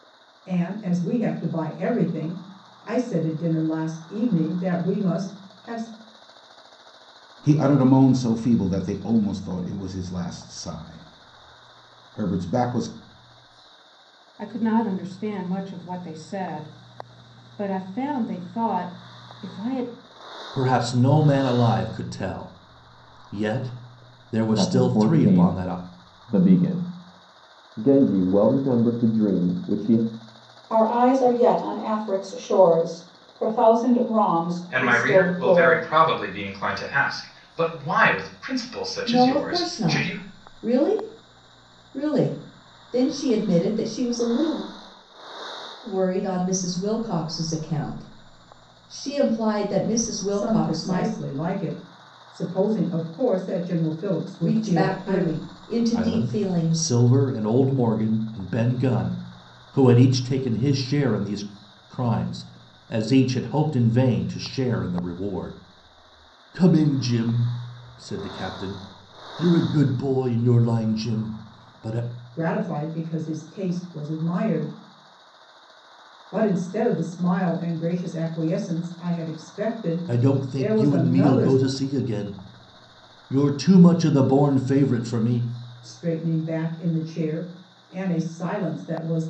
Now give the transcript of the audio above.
And as we have to buy everything, I said at dinner last evening that we must have... He uttered a moan so feeble that they almost thought it was his last sigh. Herbert's back was... I could not understand much of what they said, but I found they thought if I had... Perhaps no man alive could tell. Yet, there were still 3 upon that island. The Beacon. Genji well remembered the dream which he... Our eyes are yet on Afric's shores, for 1,000 wrongs... And my reader will very probably be inclined to ask, but why, with principles such as yours, of course not. Should you... Really? Really? Then she admitted that she was a little worried on Mrs. Wilcox's account. She implied that Mrs. Wilcox might like it, supposing, of course, that General Phillips would reach back into deep feelings. Silver and Old Morgan and Ben Gunn, who had each taken his share in these crimes, as each had hoped in vain to share in the reward. "Come in, Jim," said the captain. "You're a good boy in your line, Jim, but..." Gratified because his taste was admired. But instead of the smile and gracious acquiescence I had expected, "I don't think you and me will go to sea again. You're too much of the born favorite for me." Straightening back in the chair, and a silence that was